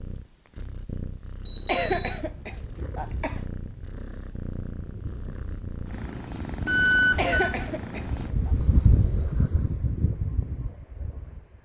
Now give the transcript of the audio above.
(no speech)